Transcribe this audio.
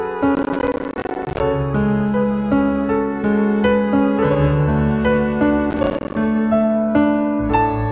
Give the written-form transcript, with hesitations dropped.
(no speech)